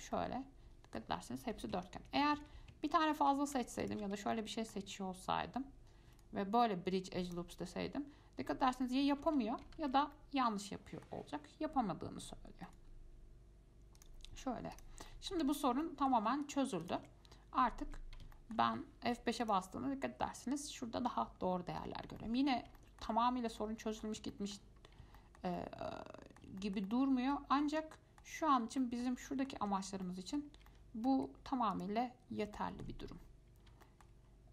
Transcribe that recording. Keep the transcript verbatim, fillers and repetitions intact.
Şöyle dikkat ederseniz hepsi dörtgen. Eğer bir tane fazla seçseydim ya da şöyle bir şey seçiyor olsaydım ve böyle bridge edge loops deseydim, dikkat ederseniz ya yapamıyor ya da yanlış yapıyor olacak. Yapamadığını söylüyor. Şöyle. Şimdi bu sorun tamamen çözüldü. Artık ben F beşe bastığımda dikkat ederseniz şurada daha doğru değerler görüyorum. Yine tamamıyla sorun çözülmüş gitmiş e, gibi durmuyor. Ancak şu an için bizim şuradaki amaçlarımız için bu tamamıyla yeterli bir durum.